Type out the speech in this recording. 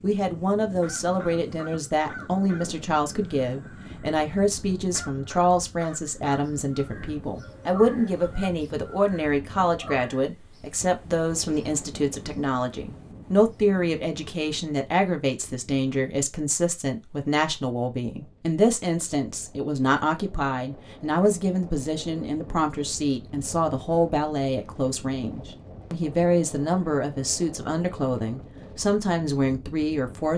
We had one of those celebrated dinners that only Mr. Charles could give, and I heard speeches from Charles Francis Adams and different people. I wouldn't give a penny for the ordinary college graduate, except those from the Institutes of Technology. No theory of education that aggravates this danger is consistent with national well-being. In this instance, it was not occupied, and I was given the position in the prompter's seat and saw the whole ballet at close range. He varies the number of his suits of underclothing, sometimes wearing 3 or 4